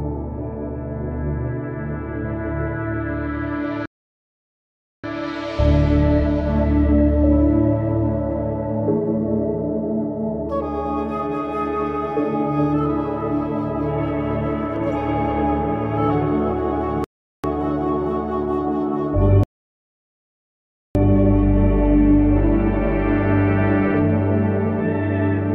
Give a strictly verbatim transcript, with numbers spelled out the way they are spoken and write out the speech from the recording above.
(no speech)